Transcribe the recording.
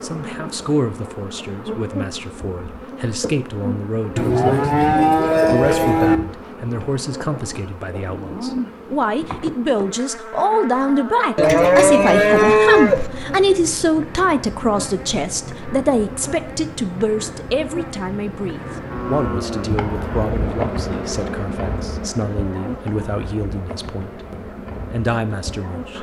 Some half-score of the foresters, with Master Ford, had escaped along the road towards Lexington. The rest were bound, and their horses confiscated by the outlaws. Why, it bulges all down the back, as if I had a hump, and it is so tight across the chest that I expect it to burst every time I breathe. One was to deal with Robin of Locksley, said Carfax, snarlingly and without yielding his point. And I, Master Roche,